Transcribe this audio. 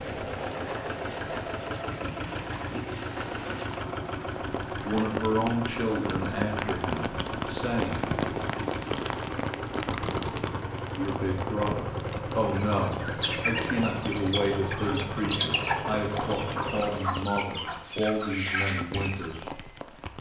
One of her own children after him, saying, "Your big brother. Oh no, I cannot give away the pretty creature I have taught to call me mother all these many winters."